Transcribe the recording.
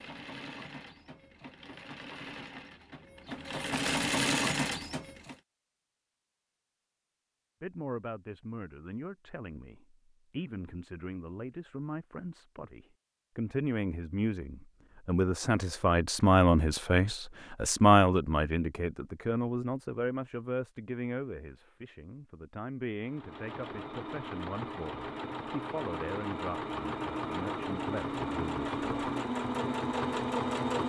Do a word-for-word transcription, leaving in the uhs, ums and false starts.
Bit more about this murder than you're telling me, even considering the latest from my friend Spotty. Continuing his musing, and with a satisfied smile on his face, a smile that might indicate that the Colonel was not so very much averse to giving over his fishing for the time being to take up his profession once more, he followed Aaron Grafton as the merchant left the building.